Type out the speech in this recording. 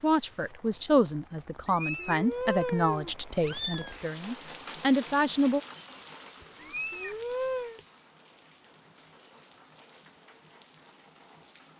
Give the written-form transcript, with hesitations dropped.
Rochfort was chosen as the common friend of acknowledged taste and experience, and a fashionable